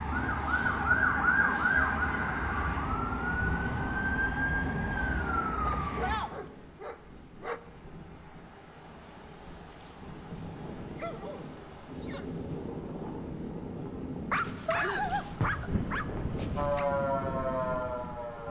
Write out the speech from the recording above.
(no speech)